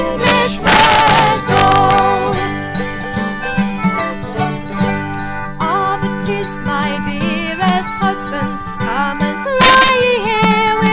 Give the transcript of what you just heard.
(no speech)